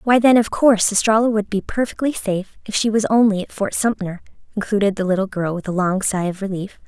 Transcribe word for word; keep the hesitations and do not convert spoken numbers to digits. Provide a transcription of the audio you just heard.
Why then of course Estralla would be perfectly safe if she was only at Fort Sumter, concluded the little girl with a long sigh of relief.